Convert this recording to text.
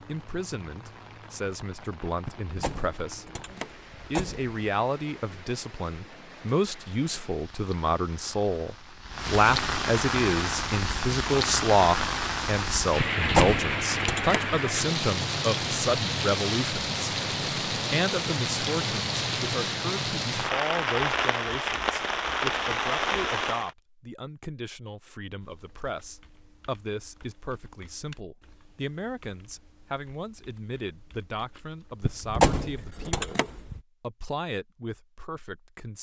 Imprisonment, says Mr. Blunt in his preface, is a reality of discipline most useful to the modern soul, lapped as it is in physical sloth and self-indulgence. Such are the symptoms of sudden revolutions, and of the misfortunes which are sure to befall those generations which abruptly adopt the unconditional freedom of the press. Of this is perfectly simple. The Americans, having once admitted the doctrine of the sovereignty of the people, apply it with perfect consistency.